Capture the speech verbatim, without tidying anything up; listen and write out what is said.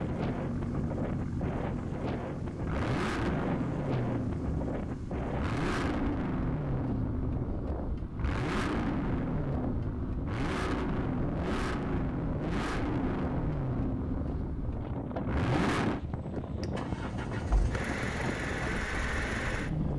(no speech)